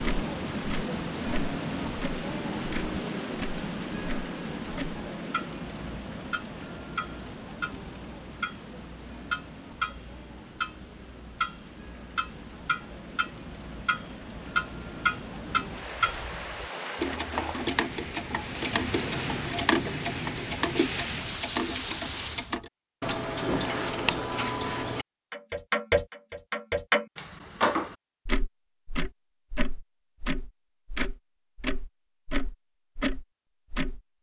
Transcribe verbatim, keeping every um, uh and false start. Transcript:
(no speech)